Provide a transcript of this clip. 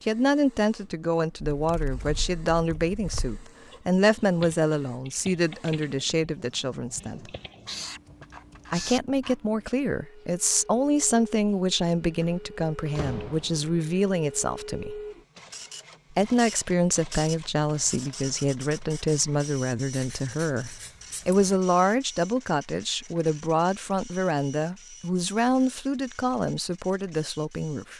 She had not intended to go into the water, but she had donned her bathing suit and left Mademoiselle alone, seated under the shade of the children's tent. I can't make it more clear. It's only something which I am beginning to comprehend, which is revealing itself to me. Edna experienced a pang of jealousy because he had written to his mother rather than to her. It was a large double cottage with a broad front veranda whose round fluted columns supported the sloping roof.